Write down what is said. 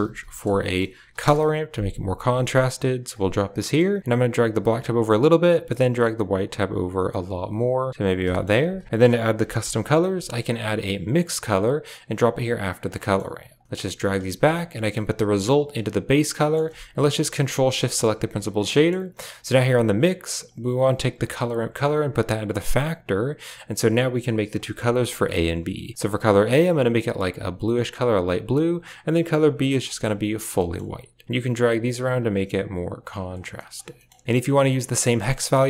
search for a color ramp to make it more contrasted. So we'll drop this here, and I'm going to drag the black tab over a little bit, but then drag the white tab over a lot more, so maybe about there. And then to add the custom colors, I can add a mix color and drop it here after the color ramp. Let's just drag these back, and I can put the result into the base color, and let's just Control-Shift select the principled shader. So now here on the mix, we want to take the color ramp color and put that into the factor, and so now we can make the two colors for A and B. So for color A, I'm going to make it like a bluish color, a light blue, and then color B is just going to be fully white. And you can drag these around to make it more contrasted. And if you want to use the same hex value